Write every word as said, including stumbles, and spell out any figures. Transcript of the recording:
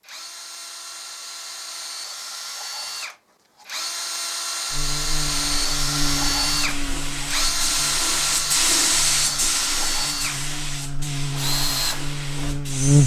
(no speech)